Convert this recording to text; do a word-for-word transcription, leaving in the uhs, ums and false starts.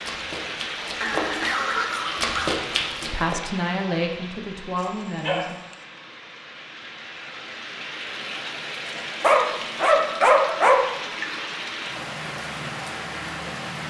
Past Tenaya Lake into the Tuolumne Meadows.